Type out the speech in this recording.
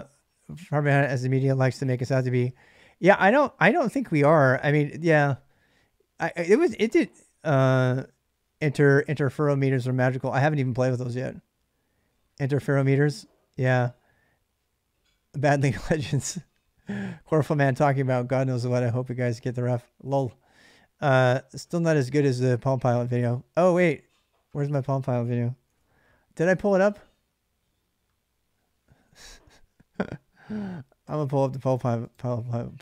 far behind as the media likes to make us out to be. Yeah, I don't think we are. I mean, yeah, it did interferometers are magical. I haven't even played with those yet. Interferometers, yeah. Bad League of Legends. Corful Man talking about God knows what. I hope you guys get the ref. Lol. Still not as good as the Palm Pilot video. Oh wait, where's my Palm Pilot video? Did I pull it up? I'm gonna pull up the Palm